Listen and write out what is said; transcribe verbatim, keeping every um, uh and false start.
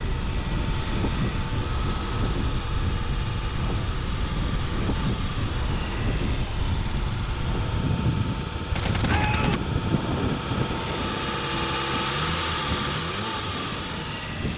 (no speech)